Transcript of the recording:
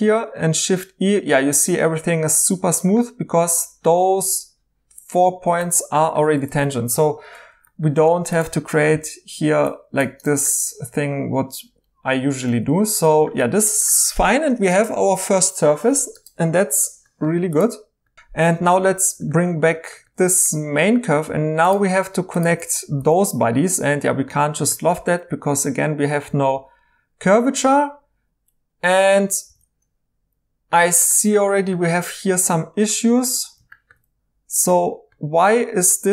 here and Shift E, yeah, you see everything is super smooth because those 4 points are already tangent. So we don't have to create here like this thing what I usually do. So yeah, this is fine. And we have our first surface and that's really good. And now let's bring back this main curve. And now we have to connect those bodies. And yeah, we can't just loft that because again, we have no curvature. And I see already we have here some issues. So why is this